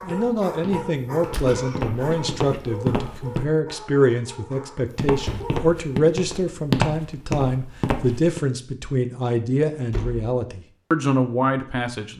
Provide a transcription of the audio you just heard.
I know not anything more pleasant or more instructive than to compare experience with expectation, or to register from time to time the difference between idea and reality. Words on a wide passage.